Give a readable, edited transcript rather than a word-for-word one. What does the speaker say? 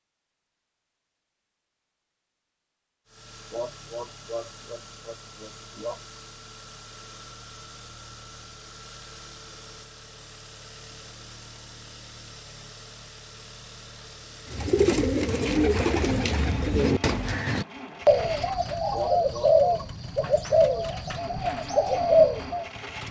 What?